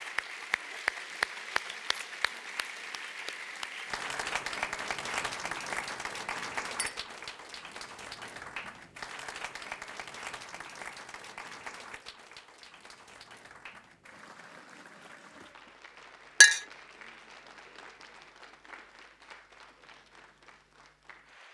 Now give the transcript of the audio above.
(no speech)